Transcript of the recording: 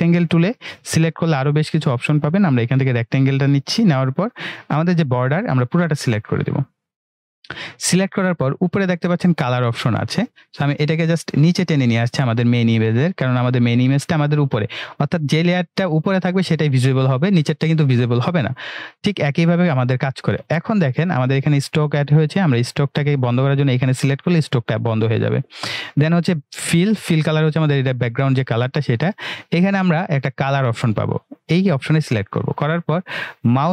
Rectangle টুলে select করলে আরও বেশ কিছু অপশন পাবেন। আমরা এখান থেকে রেক্ট্যাঙ্গেলটা নিচ্ছি, নেওয়ার পর আমাদের যে বর্ডার আমরা পুরোটা সিলেক্ট করে দেবো। সিলেক্ট করার পর উপরে দেখতে পাচ্ছেন কালার অপশন আছে, সো আমি এটাকে জাস্ট নিচে টেনে নিয়ে আসছি আমাদের মেইন ইমেজের, কারণ আমাদের মেইন ইমেজটা আমাদের উপরে, অর্থাৎ যে লেয়ারটা উপরে থাকবে সেটাই ভিজিবল হবে, নিচেরটা কিন্তু ভিজিবল হবে না। ঠিক একইভাবে আমাদের কাজ করে। এখন দেখেন আমাদের এখানে স্টক অ্যাড হয়েছে, আমরা স্টকটাকে বন্ধ করার জন্য এখানে সিলেক্ট করলে স্টকটা বন্ধ হয়ে যাবে। দেন হচ্ছে ফিল কালার হচ্ছে আমাদের এটা ব্যাকগ্রাউন্ড যে কালারটা সেটা, এখানে আমরা একটা কালার অপশন পাবো, এই অপশনে সিলেক্ট করব, করার পর মাউস